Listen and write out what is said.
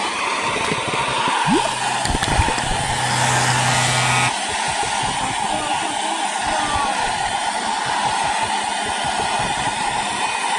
(no speech)